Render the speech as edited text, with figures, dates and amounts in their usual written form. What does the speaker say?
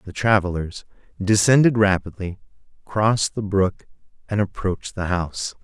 The travelers descended rapidly, crossed the brook, and approached the house.